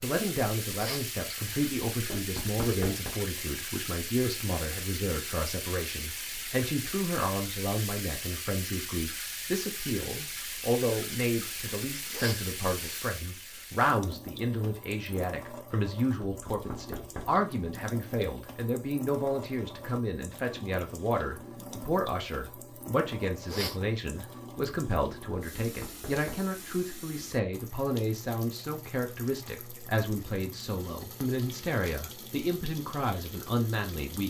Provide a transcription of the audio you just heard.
The letting down of the rattling steps completely overthrew the small remains of fortitude which my dearest mother had reserved for our separation, and she threw her arms around my neck in a frenzy of grief. This appeal, although made to the least sensitive part of his frame, roused the indolent Asiatic from his usual torpid state. Argument having failed, and there being no volunteers to come in and fetch me out of the water, the poor usher, much against his inclination, was compelled to undertake it. Yet I cannot truthfully say the Polonaise sounds so characteristic as when played solo. In hysteria, the impotent cries of an unmanly, weak